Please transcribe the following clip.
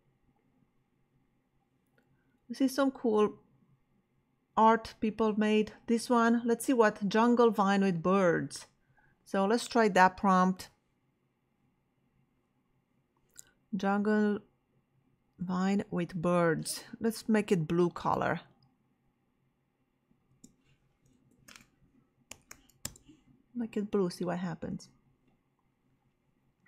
This is some cool art people made. This one, let's see what jungle vine with birds. So let's try that prompt. Jungle vine with birds. Let's make it blue color. Make it blue, see what happens.